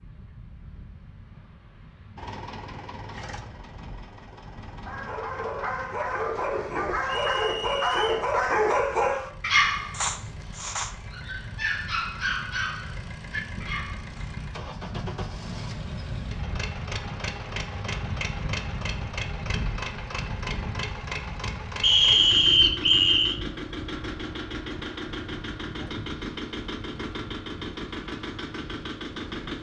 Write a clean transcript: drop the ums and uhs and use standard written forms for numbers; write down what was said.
(no speech)